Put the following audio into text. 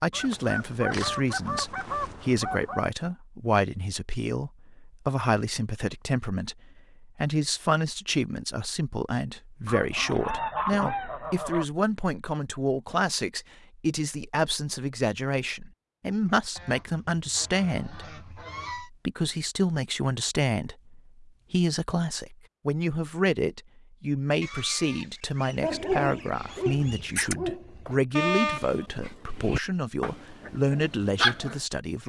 I choose Lamb for various reasons. He is a great writer, wide in his appeal, of a highly sympathetic temperament, and his finest achievements are simple and very short. Now, if there is one point common to all classics, it is the absence of exaggeration. I must make them understand. Because he still makes you understand. He is a classic. When you have read it, you may proceed to my next paragraph, mean that you should regularly devote a proportion of your learned leisure to the study of